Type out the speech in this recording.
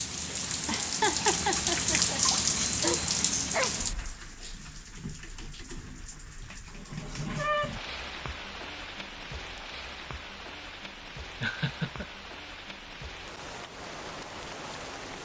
(no speech)